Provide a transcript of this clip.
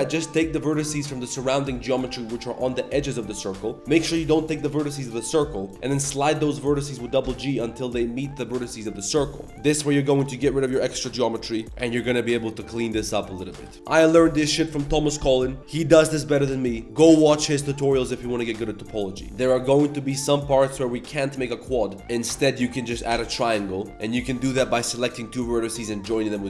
Just take the vertices from the surrounding geometry which are on the edges of the circle. Make sure you don't take the vertices of the circle, and then slide those vertices with double G until they meet the vertices of the circle. This way you're going to get rid of your extra geometry, and you're going to be able to clean this up a little bit. I learned this shit from Thomas Collin. He does this better than me. Go watch his tutorials if you want to get good at topology. There are going to be some parts where we can't make a quad. Instead, you can just add a triangle, and you can do that by selecting two vertices and joining them with